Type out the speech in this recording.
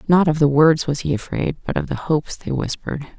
Not of the words was he afraid, but of the hopes they whispered.